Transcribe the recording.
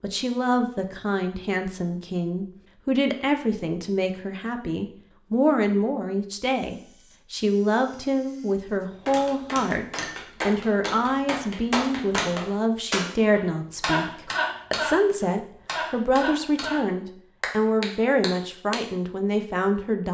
But she loved the kind, handsome king, who did everything to make her happy, more and more each day. She loved him with her whole heart, and her eyes beamed with a love she dared not speak. At sunset her brothers returned, and were very much frightened when they found her